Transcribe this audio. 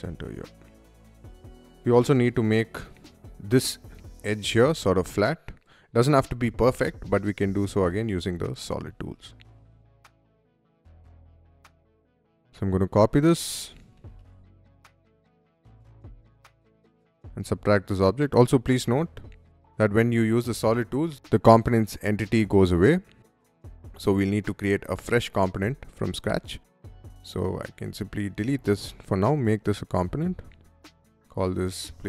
center here. We also need to make this edge here sort of flat. Doesn't have to be perfect, but we can do so again using the solid tools. So I'm going to copy this and subtract this object. Also, please note that when you use the solid tools, the components entity goes away. So we'll need to create a fresh component from scratch. So I can simply delete this for now, make this a component, call this